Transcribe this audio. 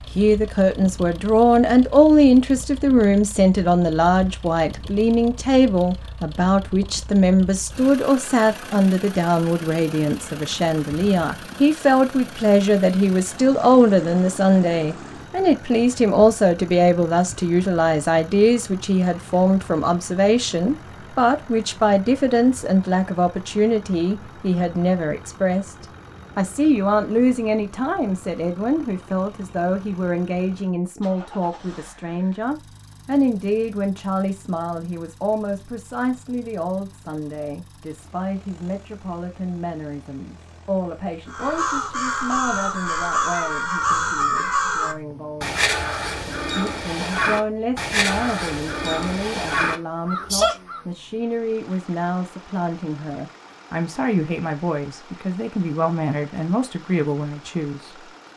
Here the curtains were drawn, and all the interest of the room centred on the large white gleaming table about which the members stood or sat under the downward radiance of a chandelier. He felt with pleasure that he was still older than the Sunday, and it pleased him also to be able thus to utilize ideas which he had formed from observation, but which by diffidence and lack of opportunity he had never expressed. "I see you aren't losing any time," said Edwin, who felt as though he were engaging in small talk with a stranger. And indeed, when Charlie smiled, he was almost precisely the old Sunday, despite his metropolitan mannerisms. "All a patient wants is to be smiled at in the right way," he continued, growing bold. Mitchell had grown less reliable than formerly as an alarm clock. Machinery was now supplanting her. "I'm sorry you hate my boys, because they can be well-mannered and most agreeable when they choose."